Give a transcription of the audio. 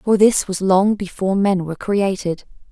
for this was long before men were created.